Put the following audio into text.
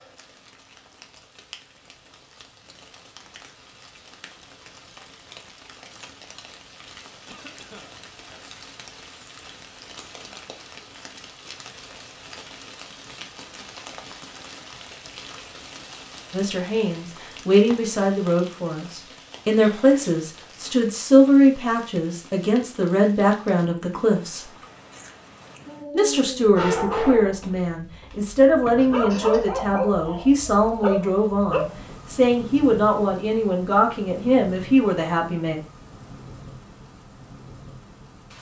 Mr. Haynes, waiting beside the road for us. In their places stood silvery patches against the red background of the cliffs. Mr. Stewart is the queerest man. Instead of letting me enjoy the tableau, he solemnly drove on, saying he would not want anyone gawking at him if he were the happy man.